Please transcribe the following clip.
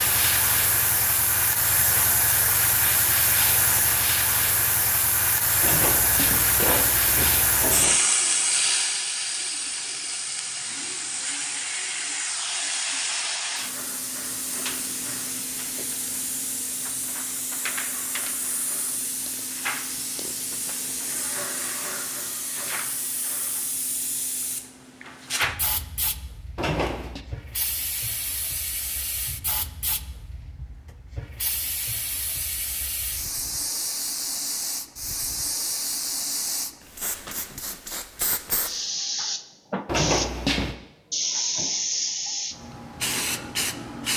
(no speech)